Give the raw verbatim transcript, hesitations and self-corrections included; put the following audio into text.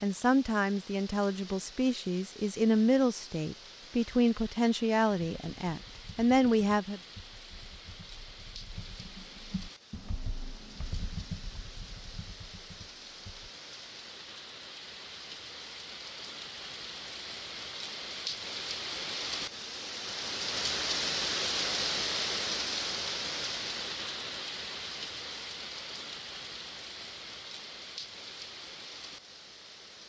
and sometimes the intelligible species is in a middle state between potentiality and act. And then we have